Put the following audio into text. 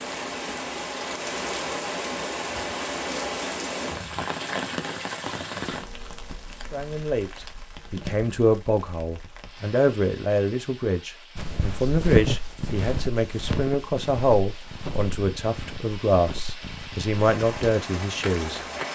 Sprang late, he came to a bog hole, and over it lay a little bridge, and from the bridge he had to make a spring across a hole on to a tuft of grass, that he might not dirty his shoes.